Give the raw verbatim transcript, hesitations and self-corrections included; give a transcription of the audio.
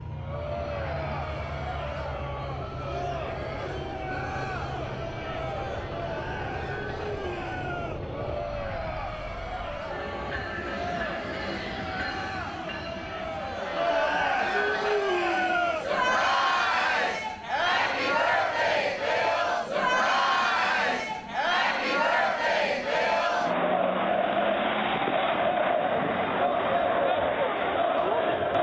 (no speech)